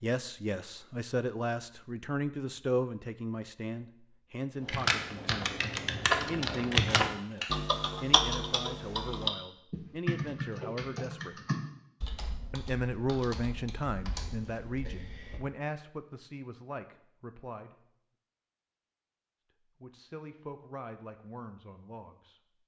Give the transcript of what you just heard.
Yes, yes, I said at last, returning to the stove and taking my stand, hands in pockets in front of me. Anything were better than this. Any enterprise, however wild, any adventure, however desperate. An eminent ruler of ancient times in that region, when asked what the sea was like, replied, "Which silly folk ride like worms on logs."